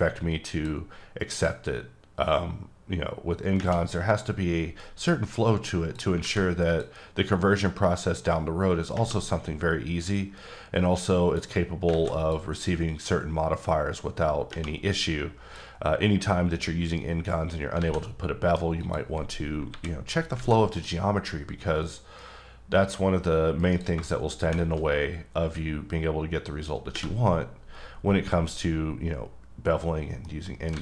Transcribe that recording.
expect me to accept it. With Incons, there has to be a certain flow to it to ensure that the conversion process down the road is also something very easy, and also it's capable of receiving certain modifiers without any issue. Anytime that you're using Incons and you're unable to put a bevel, you might want to check the flow of the geometry, because that's one of the main things that will stand in the way of you being able to get the result that you want when it comes to beveling and using